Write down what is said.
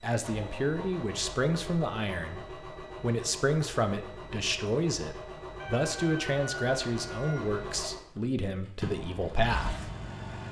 as the impurity which springs from the iron, when it springs from it, destroys it. Thus do a transgressor's own works lead him to the evil path.